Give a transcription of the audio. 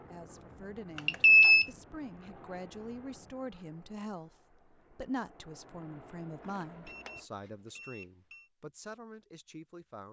As for Ferdinand, the spring had gradually restored him to health, but not to his former frame of mind. Side of the stream, but settlement is chiefly found